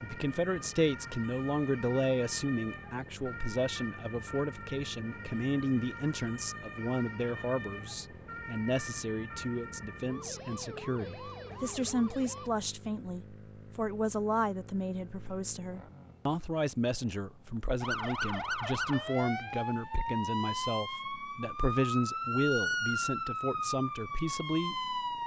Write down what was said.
the confederate states can no longer delay assuming actual possession of a fortification commanding the entrance of one of their harbors and necessary to its defense and security. Sister Simplice blushed faintly, for it was a lie that the maid had proposed to her. An authorized messenger from President Lincoln just informed Governor Pickens and myself that provisions will be sent to Fort Sumter peaceably